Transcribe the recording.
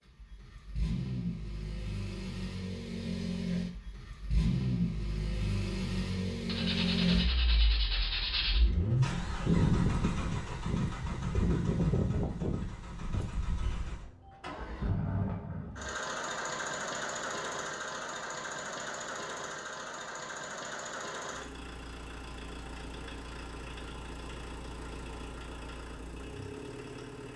(no speech)